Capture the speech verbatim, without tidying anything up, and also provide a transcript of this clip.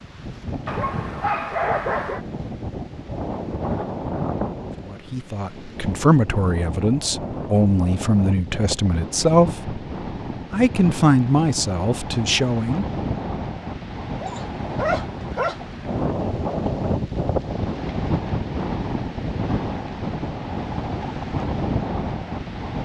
What he thought confirmatory evidence, only from the New Testament itself, I confined myself to showing